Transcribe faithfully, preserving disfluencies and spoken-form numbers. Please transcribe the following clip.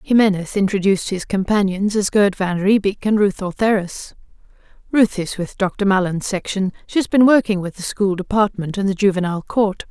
Jimenez introduced his companions as Gerd van Riebeek and Ruth Ortheris. Ruth is with Doctor Mallon's section. She's been working with the school department and the juvenile court.